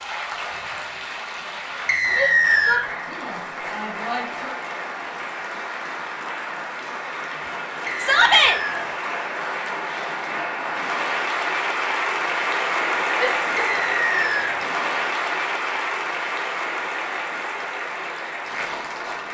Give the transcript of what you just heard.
Yes, I'd like to. Stop it!